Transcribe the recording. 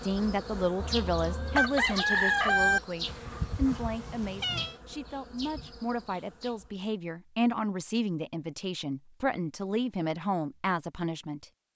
Seeing that the little Travillas had listened to this colloquy in blank amazement, she felt much mortified at Phil's behavior, and on receiving the invitation, threatened to leave him at home as a punishment.